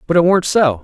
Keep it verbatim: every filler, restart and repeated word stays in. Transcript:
But it weren't so.